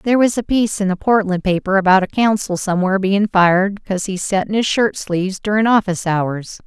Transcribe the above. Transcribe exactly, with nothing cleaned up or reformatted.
There was a piece in the Portland paper about a counsel somewhere being fired because he sat in his shirt sleeves during office hours.